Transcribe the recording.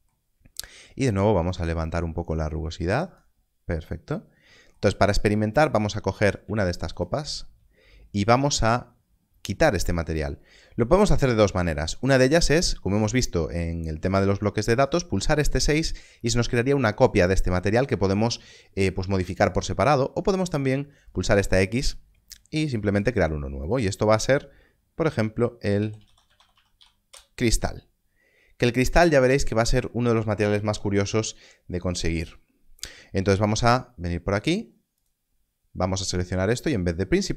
Y de nuevo vamos a levantar un poco la rugosidad. Perfecto. Entonces, para experimentar vamos a coger una de estas copas y vamos a quitar este material. Lo podemos hacer de dos maneras. Una de ellas es, como hemos visto en el tema de los bloques de datos, pulsar este 6 y se nos crearía una copia de este material que podemos pues modificar por separado, o podemos también pulsar esta X y simplemente crear uno nuevo. Y esto va a ser, por ejemplo, el cristal. Que el cristal ya veréis que va a ser uno de los materiales más curiosos de conseguir. Entonces vamos a venir por aquí, vamos a seleccionar esto y en vez de Principal